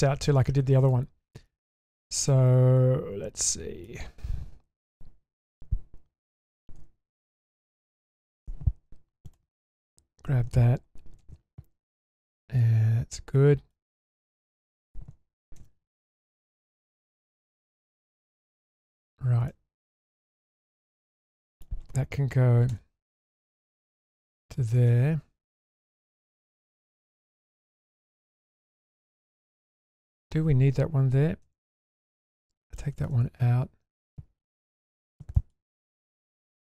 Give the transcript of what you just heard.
out to like I did the other one. So let's see. Grab that. And that's good. Right. That can go to there. Do we need that one there? I'll take that one out.